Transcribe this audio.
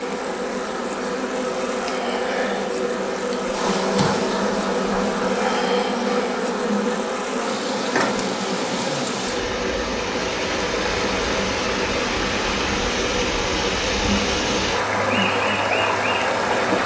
(no speech)